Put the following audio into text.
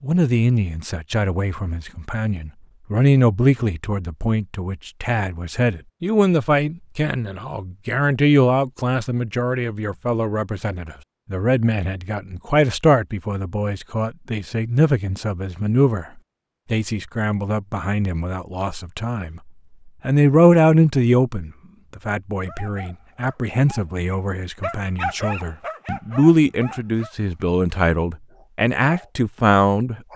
One of the Indians sat shot away from his companion, running obliquely toward the point to which Tad was headed. "You win the fight, Ken, and I'll guarantee you'll outclass the majority of your fellow representatives." The red man had gotten quite a start before the boys caught the significance of his maneuver. Stacy scrambled up behind him without loss of time, and they rode out into the open, the fat boy peering apprehensively over his companion's shoulder. Dooley introduced his bill entitled, "An Act to Found